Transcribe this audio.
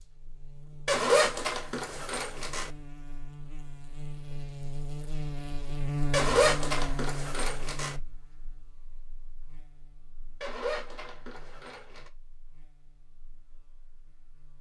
(no speech)